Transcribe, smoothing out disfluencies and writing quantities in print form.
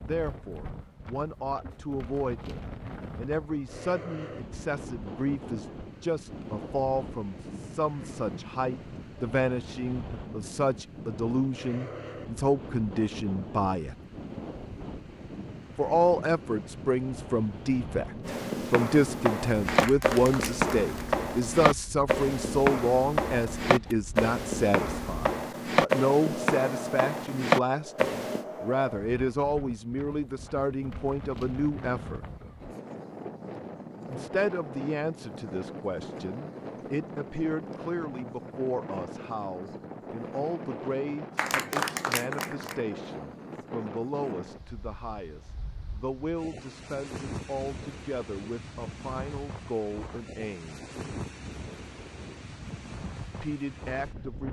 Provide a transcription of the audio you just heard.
Therefore, one ought to avoid them, and every sudden excessive grief is just a fall from some such height, the vanishing of such a delusion is hope conditioned by it. For all effort springs from defect, from discontent with one's estate, is thus suffering so long as it is not satisfied. But no satisfaction is lasting. Rather, it is always merely the starting point of a new effort. Instead of the answer to this question, it appeared clearly before us how, in all the grades of its manifestation, from the lowest to the highest, the will dispenses altogether with a final goal and aim. Repeated act of